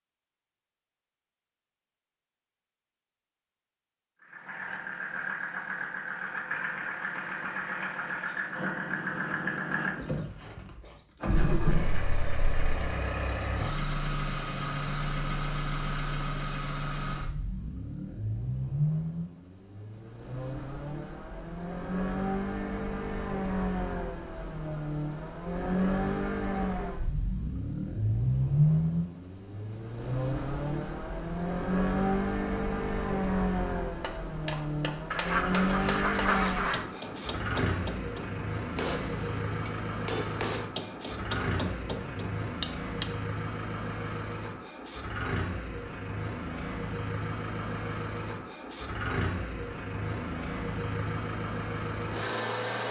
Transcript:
(no speech)